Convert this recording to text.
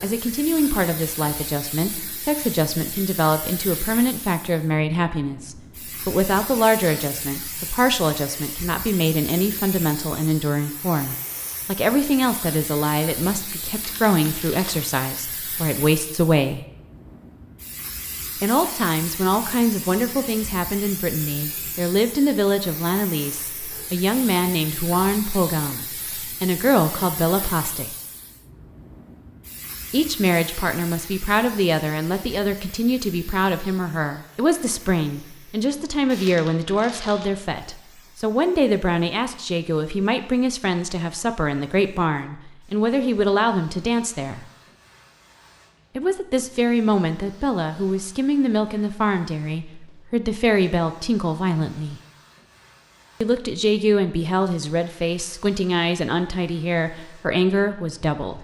As a continuing part of this life adjustment, sex adjustment can develop into a permanent factor of married happiness. But without the larger adjustment, the partial adjustment cannot be made in any fundamental and enduring form. Like everything else that is alive, it must be kept growing through exercise, or it wastes away. In old times, when all kinds of wonderful things happened in Brittany, there lived in the village of Lanelise a young man named Juan Pogam and a girl called Bella Paste. Each marriage partner must be proud of the other and let the other continue to be proud of him or her. It was the spring, and just the time of year when the dwarves held their fete. So one day the brownie asked Jago if he might bring his friends to have supper in the great barn, and whether he would allow them to dance there. It was at this very moment that Bella, who was skimming the milk in the farm dairy, heard the fairy bell tinkle violently. She looked at Jago and beheld his red face, squinting eyes, and untidy hair. Her anger was doubled.